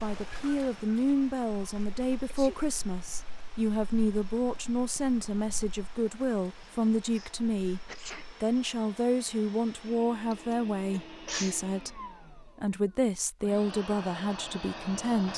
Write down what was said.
by the peal of the noon bells on the day before Christmas, you have neither brought nor sent a message of goodwill from the Duke to me. Then shall those who want war have their way, he said. And with this the elder brother had to be content.